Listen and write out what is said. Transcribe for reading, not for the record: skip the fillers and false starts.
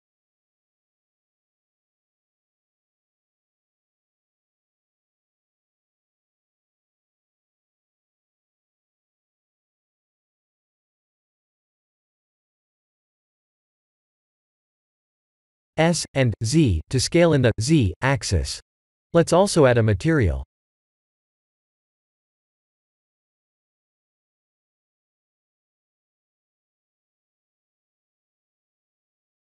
S, and Z, to scale in the Z axis. Let's also add a material.